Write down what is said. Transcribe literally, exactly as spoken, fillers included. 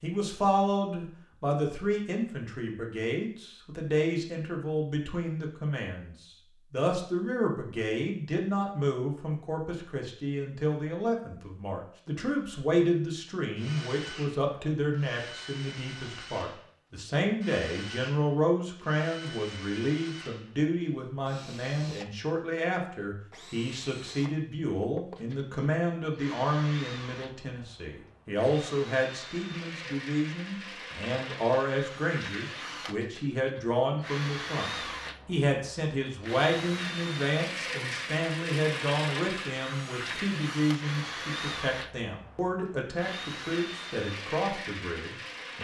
He was followed by the three infantry brigades with a day's interval between the commands. Thus, the rear brigade did not move from Corpus Christi until the eleventh of March. The troops waded the stream, which was up to their necks in the deepest part. The same day, General Rosecrans was relieved from duty with my command, and shortly after, he succeeded Buell in the command of the Army in Middle Tennessee. He also had Stevens' division and R S Granger, which he had drawn from the front. He had sent his wagons in advance, and Stanley had gone with them with two divisions to protect them. Ord attacked the troops that had crossed the bridge,